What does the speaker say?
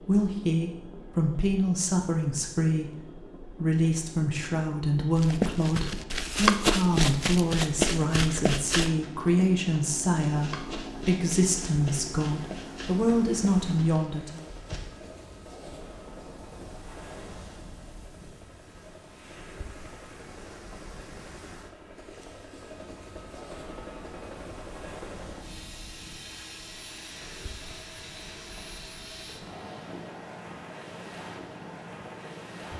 Will he, from penal sufferings free, released from shroud and wormy clod, in calm, glorious rise and see creation's sire, existence God? The world is not on yonder.